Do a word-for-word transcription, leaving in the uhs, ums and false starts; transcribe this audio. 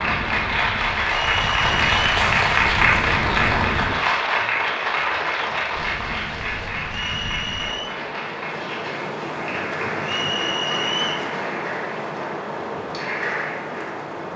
(no speech)